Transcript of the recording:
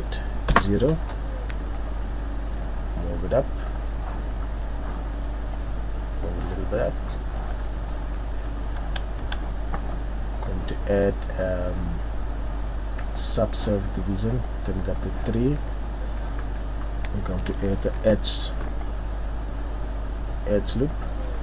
0, move it up, move a little bit up. Going to add subsurface division, turn it up to 3. I'm going to add the edge loop.